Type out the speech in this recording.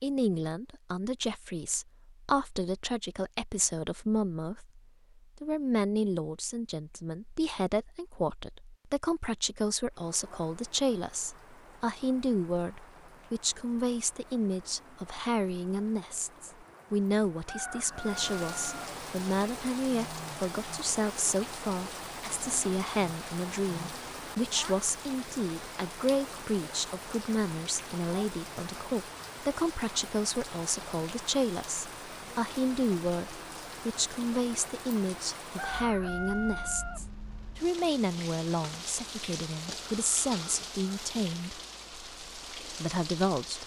in England under Jeffreys, after the tragical episode of Monmouth, there were many lords and gentlemen beheaded and quartered. The Comprachicos were also called the Chelas, a Hindu word which conveys the image of harrying and nests. We know what his displeasure was when Madame Henriette forgot herself so far as to see a hen in a dream, which was indeed a great breach of good manners in a lady of the court. The Comprachicos were also called the Chelas, a Hindu word which conveys the image of harrying and nests. To remain anywhere long suffocated him with a sense of being tamed, but have divulged